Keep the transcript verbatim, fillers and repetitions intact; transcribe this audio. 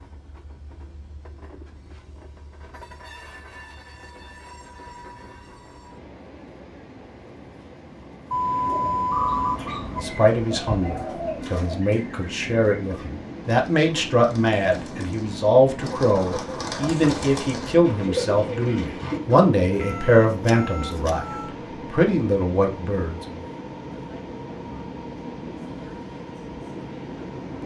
In spite of his hunger, till his mate could share it with him. That made Strut mad, and he resolved to crow, even if he killed himself doing it. One day, a pair of bantams arrived, pretty little white birds.